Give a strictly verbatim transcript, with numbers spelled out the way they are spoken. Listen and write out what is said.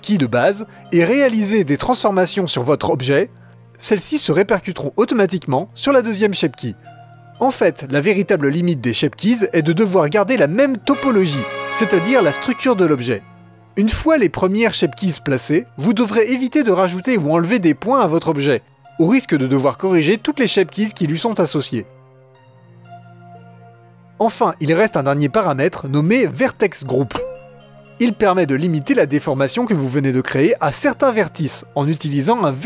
qui, de base, est réaliser des transformations sur votre objet, celles-ci se répercuteront automatiquement sur la deuxième shape key. En fait, la véritable limite des shape keys est de devoir garder la même topologie, c'est-à-dire la structure de l'objet. Une fois les premières shape keys placées, vous devrez éviter de rajouter ou enlever des points à votre objet, au risque de devoir corriger toutes les shape keys qui lui sont associées. Enfin, il reste un dernier paramètre nommé Vertex Group. Il permet de limiter la déformation que vous venez de créer à certains vertices en utilisant un